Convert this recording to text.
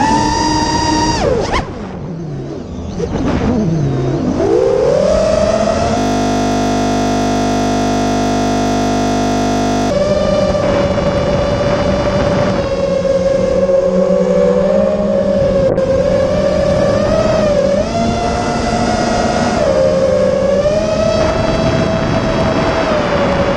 (no speech)